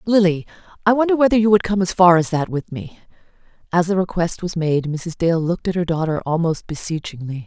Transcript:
"Lily, I wonder whether you would come as far as that with me." As the request was made, Mrs. Dale looked at her daughter almost beseechingly.